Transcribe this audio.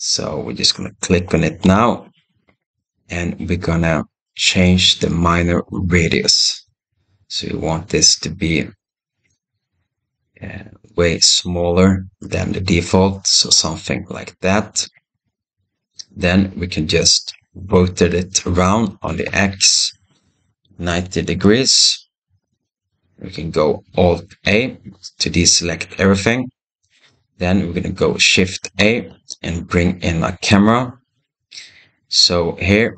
So we're just going to click on it now, and we're going to change the minor radius. So we want this to be way smaller than the default, so something like that. Then we can just rotate it around on the X 90 degrees. We can go Alt A to deselect everything. Then we're going to go Shift A and bring in a camera. So here